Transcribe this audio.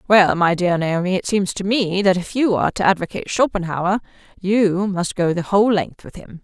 Well, my dear Naomi, it seems to me that if you are to advocate Schopenhauer, you must go the whole length with him.